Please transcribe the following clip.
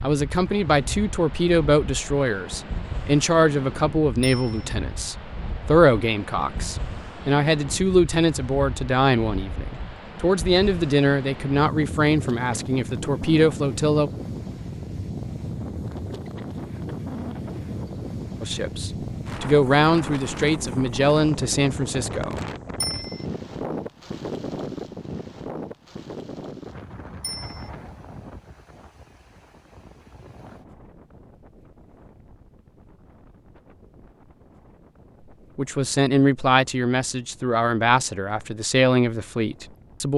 I was accompanied by 2 torpedo boat destroyers, in charge of a couple of naval lieutenants, thorough gamecocks, and I had the 2 lieutenants aboard to dine one evening. Towards the end of the dinner, they could not refrain from asking if the torpedo flotilla of ships to go round through the Straits of Magellan to San Francisco. Which was sent in reply to your message through our ambassador after the sailing of the fleet.